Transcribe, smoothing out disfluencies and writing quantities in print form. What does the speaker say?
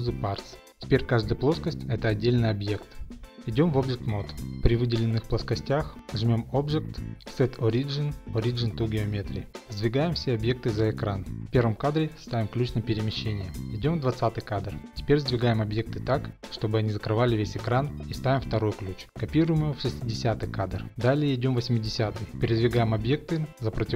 TheParts. Теперь каждая плоскость — это отдельный объект. Идем в Object Mode. При выделенных плоскостях жмем Object, Set Origin, Origin to Geometry. Сдвигаем все объекты за экран. В первом кадре ставим ключ на перемещение. Идем в 20 кадр. Теперь сдвигаем объекты так, чтобы они закрывали весь экран, и ставим второй ключ. Копируем его в 60 кадр. Далее идем в 80. Передвигаем объекты за противоположную